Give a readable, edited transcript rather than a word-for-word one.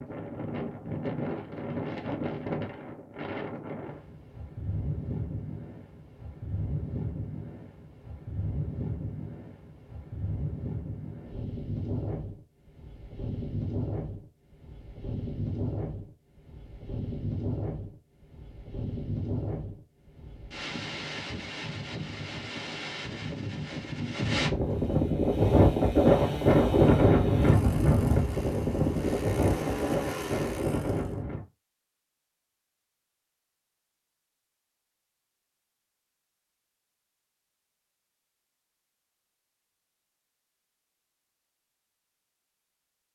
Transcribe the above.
(no speech)